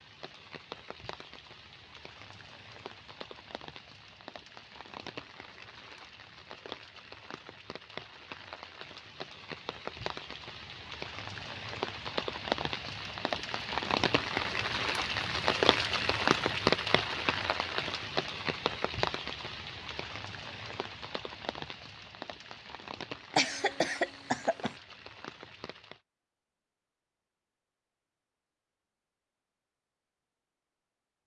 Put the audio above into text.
(no speech)